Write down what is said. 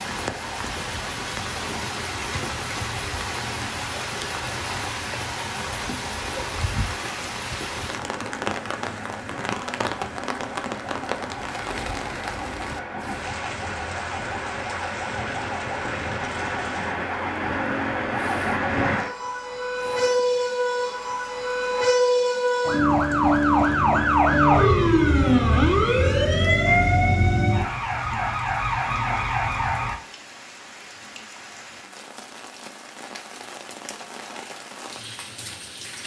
(no speech)